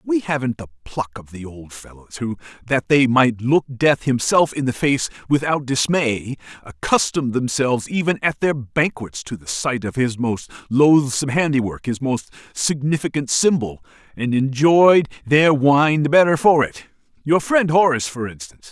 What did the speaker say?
We haven't the pluck of the old fellows, who, that they might look death himself in the face without dismay, accustomed themselves even at their banquets to the sight of his most loathsome handiwork, his most significant symbol, and enjoyed their wine the better for it. Your friend Horace, for instance,